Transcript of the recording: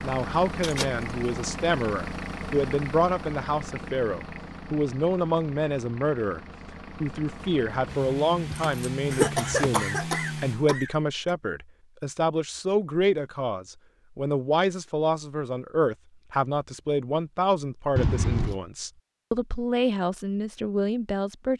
Now how can a man who is a stammerer, who had been brought up in the house of Pharaoh, who was known among men as a murderer, who through fear had for a long time remained in concealment, and who had become a shepherd, establish so great a cause, when the wisest philosophers on earth have not displayed 1,000th part of this influence? The playhouse in Mr. William Bell's birthday